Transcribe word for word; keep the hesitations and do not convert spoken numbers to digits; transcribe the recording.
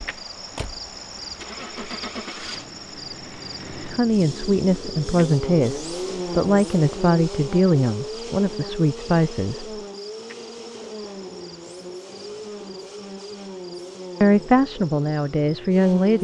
Honey and sweetness and pleasant taste, but liken its body to bdellium, one of the sweet spices. Very fashionable nowadays for young ladies